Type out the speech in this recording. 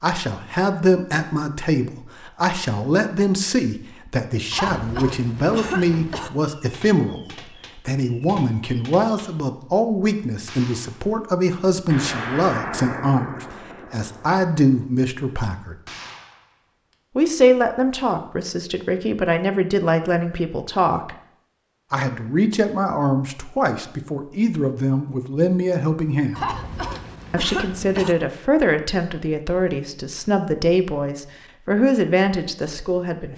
I shall have them at my table. I shall let them see that the shadow which enveloped me was ephemeral, that a woman can rise above all weakness in the support of a husband she loves and honors, as I do Mr. Packard. We say let them talk, persisted Ricky, but I never did like letting people talk. I had to reach out my arms twice before either of them would lend me a helping hand. She considered it a further attempt of the authorities to snub the day boys, for whose advantage the school had been